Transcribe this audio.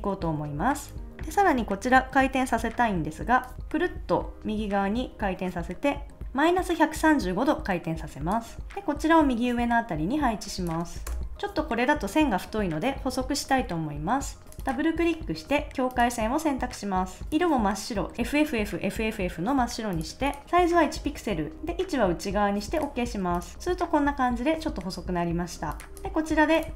いこうと思います。でさらにこちら回転させたいんですが、くるっと右側に回転させてマイナス135度回転させます。でこちらを右上のあたりに配置します。ちょっとこれだと線が太いので細くしたいと思います。ダブルクリックして境界線を選択します。色も真っ白 FFF の真っ白にして、サイズは1ピクセルで位置は内側にして OK します。するとこんな感じでちょっと細くなりました。でこちらで